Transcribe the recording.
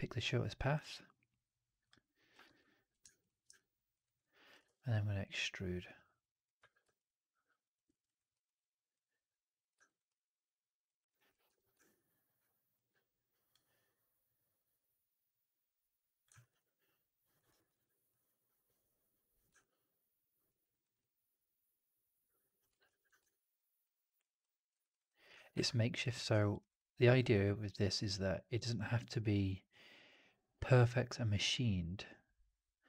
pick the shortest path, and then I'm going to extrude. It's makeshift, so the idea with this is that it doesn't have to be perfect and machined.